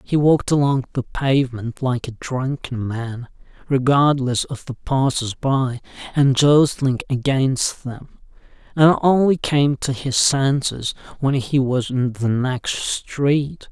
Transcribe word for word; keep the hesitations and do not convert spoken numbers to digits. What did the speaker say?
He walked along the pavement like a drunken man, regardless of the passers-by, and jostling against them, and only came to his senses when he was in the next street.